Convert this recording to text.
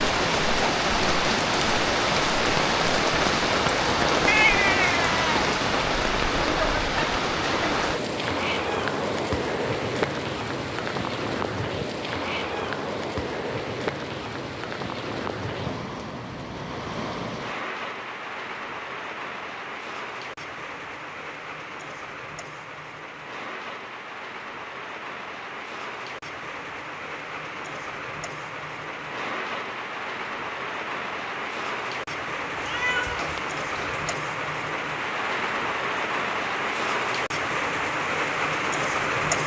(no speech)